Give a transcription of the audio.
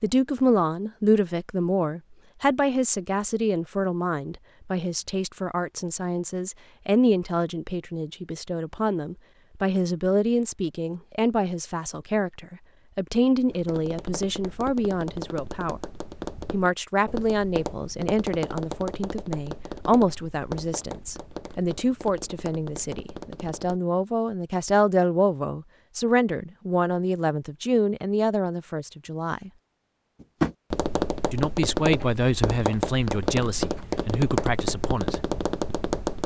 The Duke of Milan, Ludovic the Moor, had by his sagacity and fertile mind, by his taste for arts and sciences, and the intelligent patronage he bestowed upon them, by his ability in speaking, and by his facile character, obtained in Italy a position far beyond his real power. He marched rapidly on Naples and entered it on the 14th of May, almost without resistance, and the two forts defending the city, the Castel Nuovo and the Castel dell'Uovo, surrendered, one on the 11th of June and the other on the 1st of July. Do not be swayed by those who have inflamed your jealousy, and who could practice upon it.